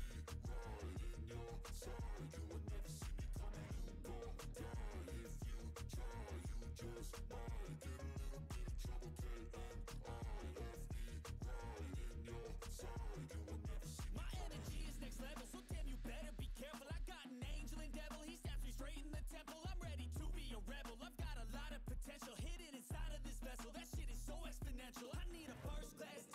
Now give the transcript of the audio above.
Hit the ride in your side, you will never see me coming. You gon' die if you try, you just might get a little bit of trouble. K-N-I-F-E, ride in your side, you will never see me. My energy is next level, so damn you better be careful. I got an angel and devil, he stabs me straight in the temple. I'm ready to be a rebel, I've got a lot of potential hidden inside of this vessel. That shit is so exponential, I need a first class